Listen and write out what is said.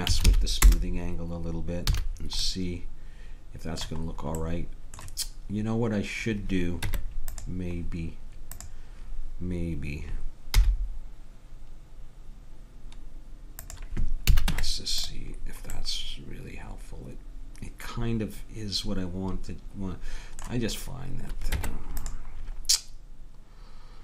mess with the smoothing angle a little bit and see if that's going to look all right. You know what I should do? Maybe. Let's just see if that's really helpful. It kind of is what I wanted. I just find that